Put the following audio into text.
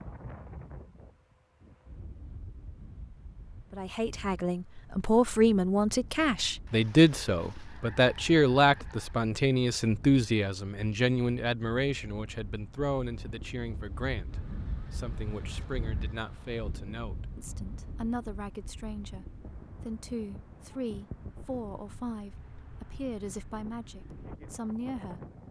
But I hate haggling, and poor Freeman wanted cash. They did so, but that cheer lacked the spontaneous enthusiasm and genuine admiration which had been thrown into the cheering for Grant, something which Springer did not fail to note. Another ragged stranger, then 2, 3, 4, or 5, appeared as if by magic, some near her,